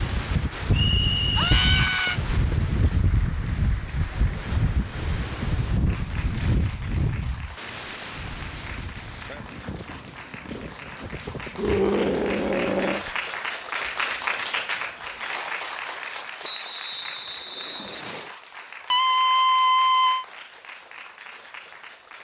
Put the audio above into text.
(no speech)